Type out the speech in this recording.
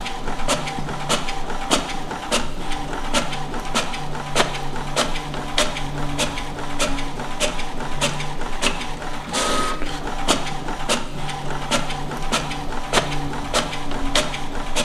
(no speech)